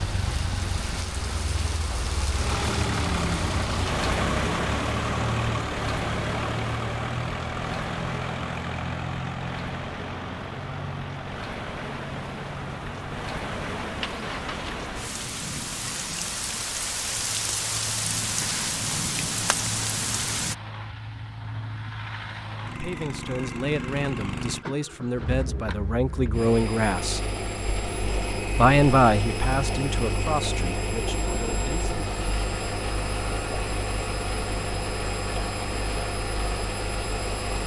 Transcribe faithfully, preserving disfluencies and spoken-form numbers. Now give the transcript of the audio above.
Paving stones lay at random, displaced from their beds by the rankly growing grass. By and by, he passed into a cross street, which, although densely...